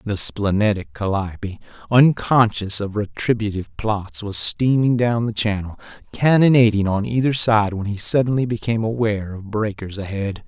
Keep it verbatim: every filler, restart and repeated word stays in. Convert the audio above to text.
The splenetic Calliope, unconscious of retributive plots, was steaming down the channel, cannonading on either side when he suddenly became aware of breakers ahead.